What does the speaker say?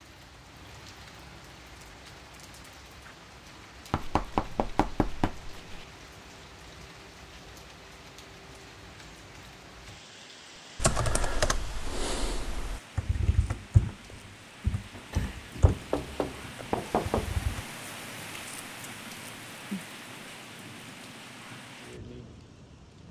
(no speech)